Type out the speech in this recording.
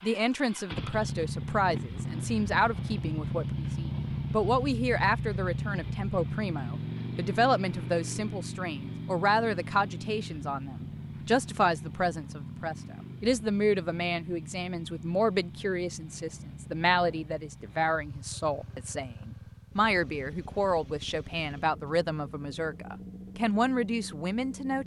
The entrance of the Presto surprises and seems out of keeping with what we see. But what we hear after the return of Tempo Primo, the development of those simple strains, or rather the cogitations on them, justifies the presence of the Presto. It is the mood of a man who examines with morbid, curious insistence the malady that is devouring his soul, as saying. Meyerbeer, who quarreled with Chopin about the rhythm of a mazurka. Can one reduce women to note